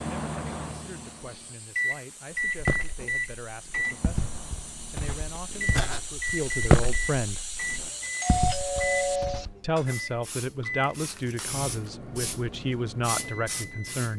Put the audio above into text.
Never having considered the question in this light, I suggested that they had better ask the professor, and they ran off in the dark to appeal to their old friend. Tell himself that it was doubtless due to causes with which he was not directly concerned.